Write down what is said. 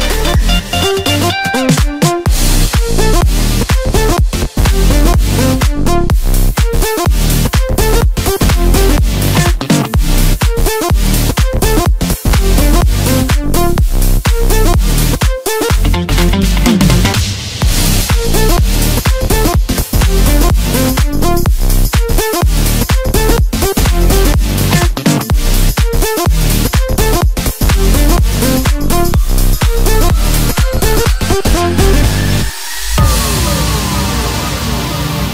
(no speech)